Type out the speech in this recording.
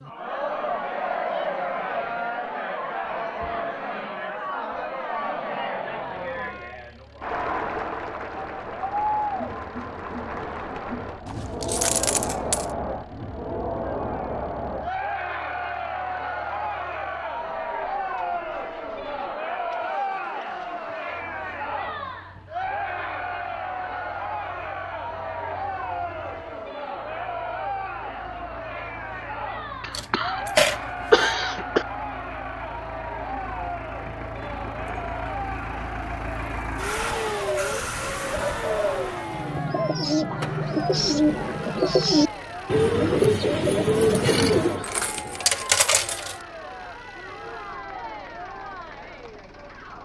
(no speech)